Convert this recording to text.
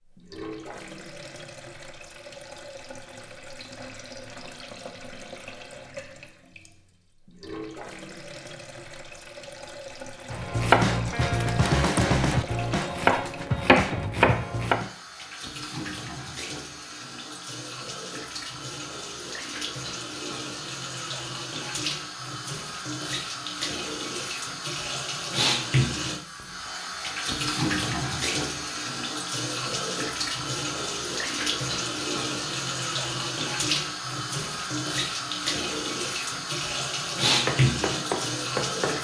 (no speech)